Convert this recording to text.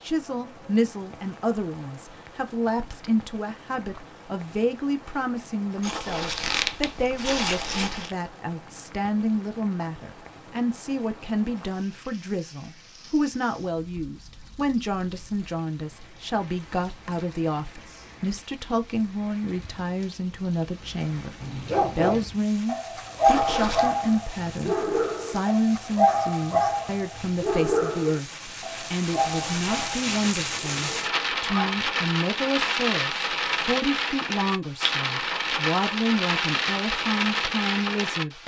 Chisel, Nizzle and other ones have lapsed into a habit of vaguely promising themselves that they will look into that outstanding little matter, and see what can be done for Drizzle, who is not well used, when Jarndyce and Jarndyce shall be got out of the office. Mr. Tulkinghorn retires into another chamber. Bells ring, feet shuffle and patter, silence ensues, tired from the face of the earth, and it would not be wonderful to meet a megalosaurus 40 feet long or so, waddling like an elephantine lizard